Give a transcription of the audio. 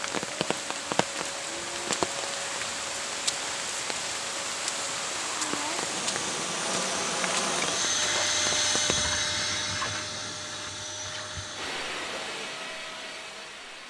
(no speech)